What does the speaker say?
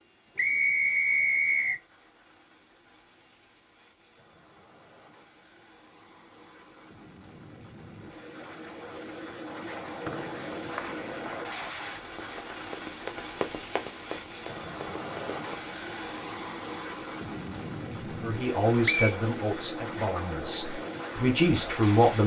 He always fed them oats at Ballinger's, reduced from what the